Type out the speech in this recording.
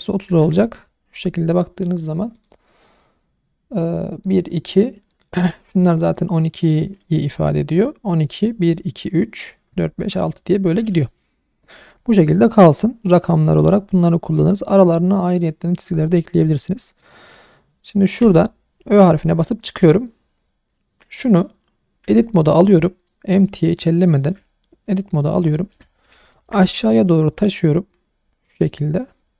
30 olacak. Şu şekilde baktığınız zaman 1, 2 şunlar zaten 12'yi ifade ediyor. 12, 1, 2, 3, 4, 5, 6 diye böyle gidiyor. Bu şekilde kalsın. Rakamlar olarak bunları kullanırız. Aralarına ayrıyetten çizgileri de ekleyebilirsiniz. Şimdi şurada Ö harfine basıp çıkıyorum. Şunu edit moda alıyorum. Empty'ye hiç ellemeden edit moda alıyorum. Aşağıya doğru taşıyorum. Şu şekilde.